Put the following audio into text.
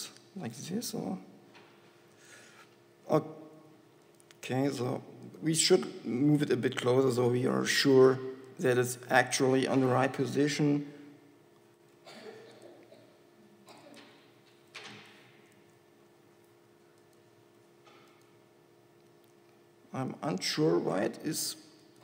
like this, or okay, so we should move it a bit closer so we are sure that it's actually on the right position. I'm unsure why it is